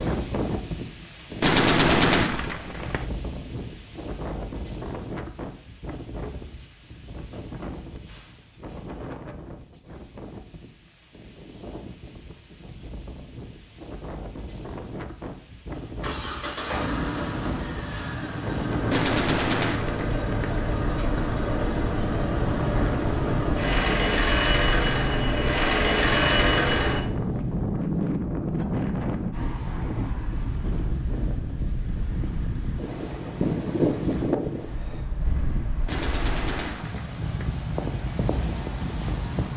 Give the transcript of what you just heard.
(no speech)